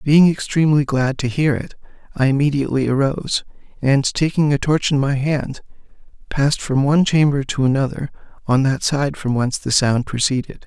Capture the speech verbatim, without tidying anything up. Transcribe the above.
Being extremely glad to hear it, I immediately arose, and taking a torch in my hand, passed from one chamber to another on that side from whence the sound proceeded.